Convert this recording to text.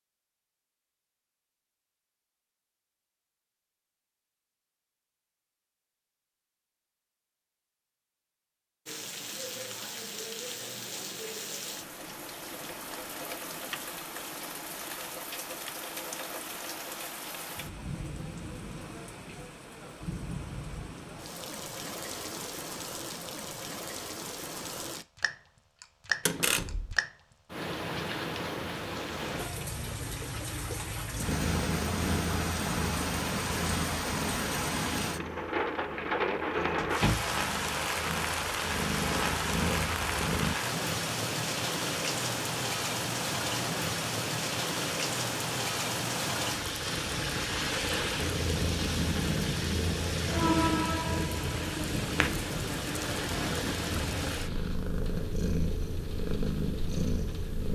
(no speech)